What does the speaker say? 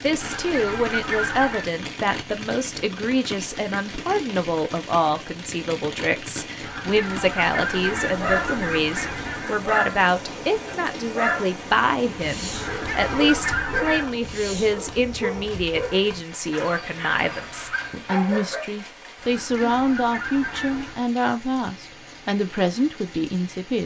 This too, when it was evident that the most egregious and unpardonable of all conceivable tricks, whimsicalities, and buffooneries, were brought about, if not directly by him, at least plainly through his intermediate agency or connivance. And mystery, they surround our future and our past, and the present would be insipid